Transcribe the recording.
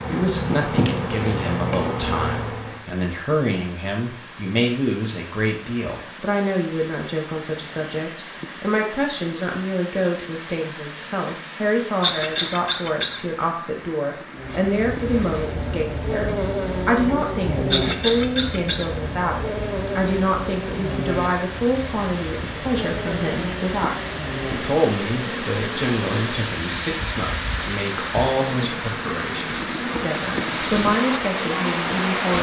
We risk nothing in giving him a little time, and in hurrying him we may lose a great deal. But I know you would not joke on such a subject, and my question did not merely go to the state of his health. Harry saw her as he got towards to an opposite door, and there for the moment escaped her. I do not think that we could fully understand Philip without it. I do not think that we could derive a full quantity of pleasure from him without it. He told me that it generally took him 6 months to make all his preparations. Never. The minor sketches made an even fuller